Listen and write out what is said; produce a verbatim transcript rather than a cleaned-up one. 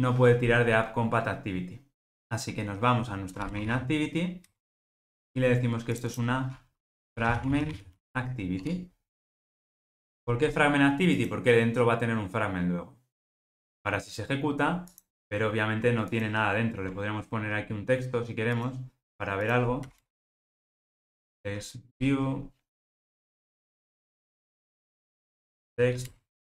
no puede tirar de app compat activity. Así que nos vamos a nuestra main activity y le decimos que esto es una fragment activity. ¿Por qué fragment activity? Porque dentro va a tener un fragment luego. Ahora sí se ejecuta, pero obviamente no tiene nada dentro. Le podríamos poner aquí un texto si queremos para ver algo. Es view text